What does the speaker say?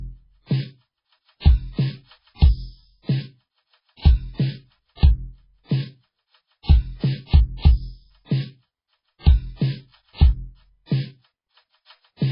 (no speech)